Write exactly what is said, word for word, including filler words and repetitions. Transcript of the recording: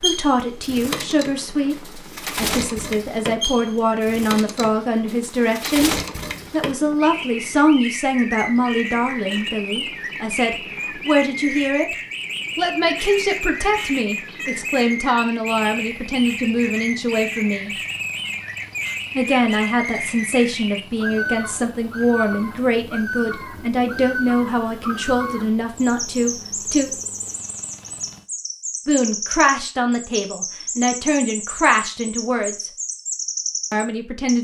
Who taught it to you, Sugar Sweet? I persisted as I poured water in on the frog under his direction. That was a lovely song you sang about Molly Darling, Billy, I said. Where did you hear it? Let my kinship protect me, exclaimed Tom in alarm, and he pretended to move an inch away from me. Again, I had that sensation of being against something warm and great and good, and I don't know how I controlled it enough not to, to... Boone crashed on the table, and I turned and crashed into words. And he pretended